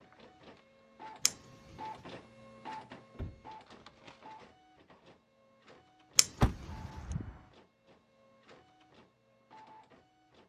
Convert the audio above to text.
(no speech)